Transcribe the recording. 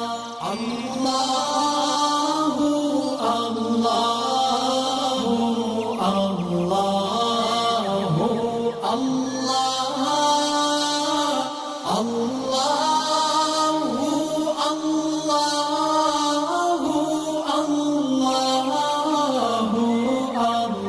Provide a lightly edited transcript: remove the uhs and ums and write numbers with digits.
(no speech)